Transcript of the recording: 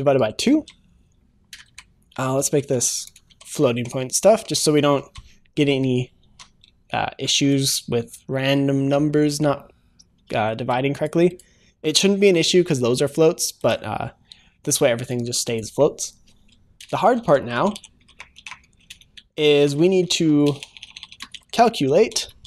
divided by 2. Let's make this floating point stuff just so we don't get any issues with random numbers not dividing correctly. It shouldn't be an issue because those are floats, but this way everything just stays floats. The hard part now is we need to calculate